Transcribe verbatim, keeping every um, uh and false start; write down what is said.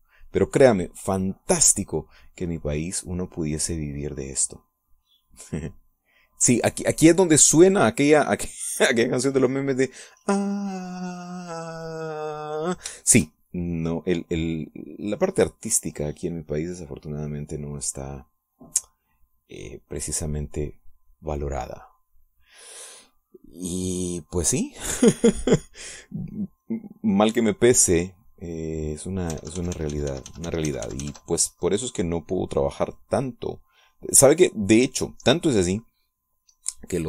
Pero créame, fantástico que en mi país uno pudiese vivir de esto. Sí, aquí, aquí es donde suena aquella, aquella, aquella canción de los memes de... Ah, sí, no, el, el, la parte artística aquí en mi país desafortunadamente no está eh, precisamente valorada. Y pues sí, mal que me pese, eh, es una, es una realidad, una realidad. Y pues por eso es que no puedo trabajar tanto. ¿Sabe qué? De hecho, tanto es así que los